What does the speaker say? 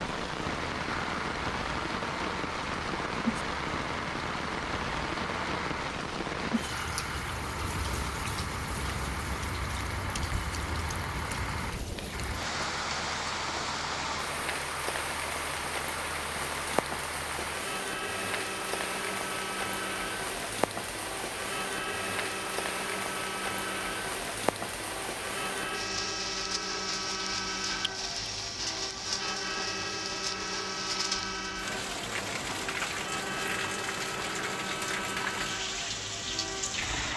(no speech)